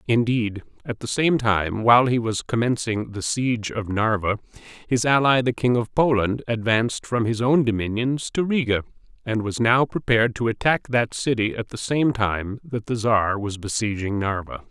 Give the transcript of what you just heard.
Indeed, at the same time, while he was commencing the siege of Narva, his ally the King of Poland advanced from his own dominions to Riga, and was now prepared to attack that city at the same time that the Tsar was besieging Narva.